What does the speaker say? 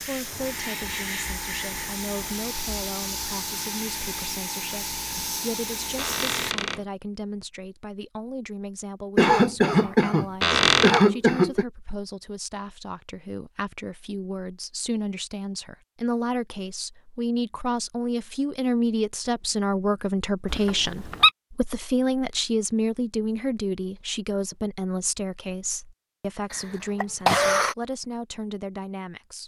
For a third type of journal censorship, I know of no parallel in the practice of newspaper censorship, yet it is just this type that I can demonstrate by the only dream example which was so far analyzed. She turns with her proposal to a staff doctor who, after a few words, soon understands her. In the latter case, we need cross only a few intermediate steps in our work of interpretation. With the feeling that she is merely doing her duty, she goes up an endless staircase. The effects of the dream censor, let us now turn to their dynamics.